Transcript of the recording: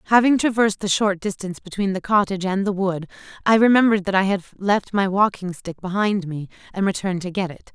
Having traversed the short distance between the cottage and the wood, I remembered that I had left my walking stick behind me and returned to get it.